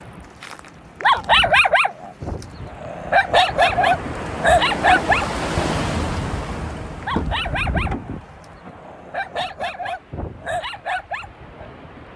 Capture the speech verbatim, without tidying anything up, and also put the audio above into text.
(no speech)